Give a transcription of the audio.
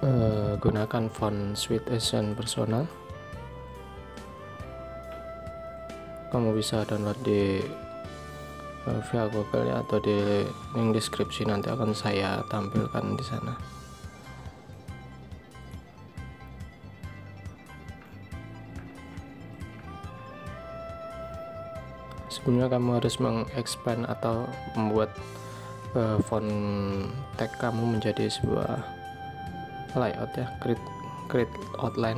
gunakan font Sweet Essence Personal. Kamu bisa download di via Google ya, atau di link deskripsi nanti akan saya tampilkan di sana. Sebelumnya kamu harus mengexpand atau membuat font tag kamu menjadi sebuah layout ya, create outline.